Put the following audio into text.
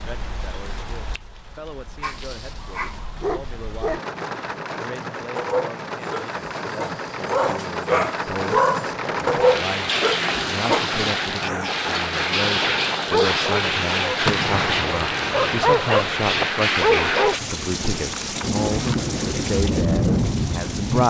Fellow would see him go ahead for me. Told me we're watching the Raven Blade for all the campaigns as well. So guys, you have to put up with the wait. You know when the sun coming, things happen a lot. We sometimes shop reflectively for blue tickets. Home, stay there, and the prize.